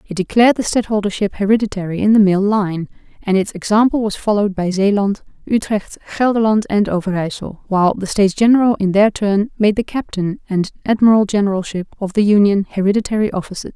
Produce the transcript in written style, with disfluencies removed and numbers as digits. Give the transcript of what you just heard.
It declared the stadholdership hereditary in the male line, and its example was followed by Zeeland, Utrecht, Gelderland and Overijssel, while the States General in their turn made the captain and admiral generalship of the Union hereditary offices.